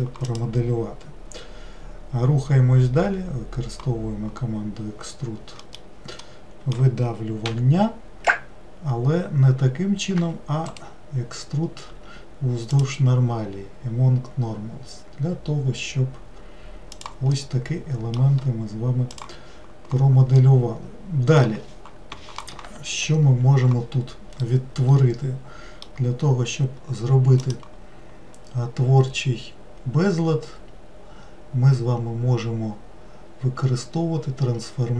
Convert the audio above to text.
промоделювати. Рухаємось далі, використовуємо команду Extrude видавлювання, але не таким чином, а Extrude уздовж нормалії, among normals, для того, щоб ось такі елементи ми з вами промоделювали. Далі, що ми можемо тут відтворити? Для того, щоб зробити творчий безлад, ми з вами можемо використовувати трансформацію